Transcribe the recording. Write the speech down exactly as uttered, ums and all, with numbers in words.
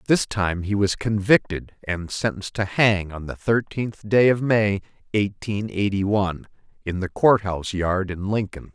This time he was convicted and sentenced to hang on the thirteenth day of May, eighteen eighty-one, in the courthouse yard in Lincoln.